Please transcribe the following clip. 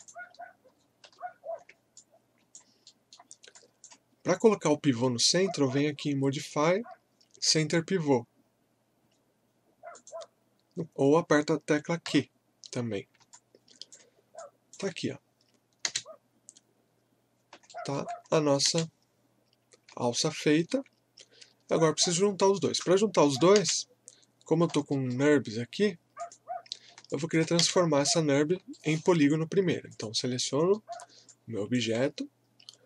Para colocar o pivô no centro, eu venho aqui em Modify, Center Pivot. Ou aperto a tecla Q também. Tá aqui, ó. Tá a nossa alça feita. Agora preciso juntar os dois. Para juntar os dois, como eu estou com NURBS aqui, eu vou querer transformar essa NURB em polígono primeiro. Então seleciono o meu objeto,